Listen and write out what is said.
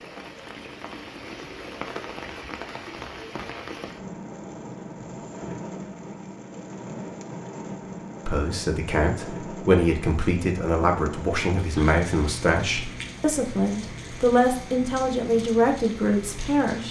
Said the Count, when he had completed an elaborate washing of his mouth and moustache. Disciplined, the less intelligently directed groups perish.